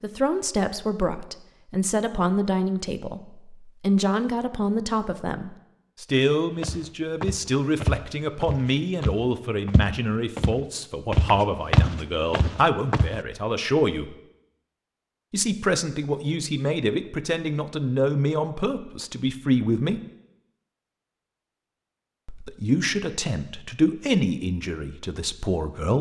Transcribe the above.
The throne steps were brought and set upon the dining table, and John got upon the top of them. Still, Mrs. Jervis, still reflecting upon me and all for imaginary faults? For what harm have I done the girl? I won't bear it, I'll assure you. You see presently what use he made of it, pretending not to know me on purpose to be free with me. That you should attempt to do any injury to this poor girl